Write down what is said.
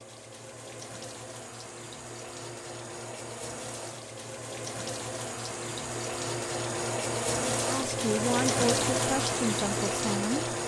Ask you one or two questions, Uncle Sam.